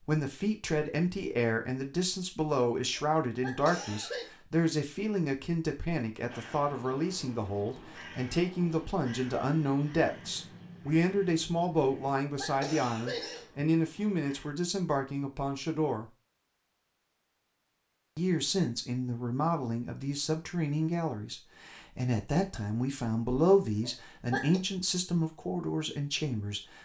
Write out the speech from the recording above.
When the feet tread empty air and the distance below is shrouded in darkness, there is a feeling akin to panic at the thought of releasing the hold and taking the plunge into unknown depths. We entered a small boat lying beside the island, and in a few minutes were disembarking upon Chador. Years since in the remodeling of these subterranean galleries, and at that time we found below these an ancient system of corridors and chambers